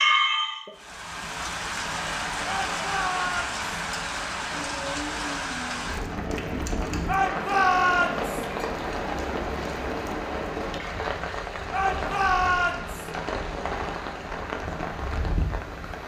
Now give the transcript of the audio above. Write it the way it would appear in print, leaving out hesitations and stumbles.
(no speech)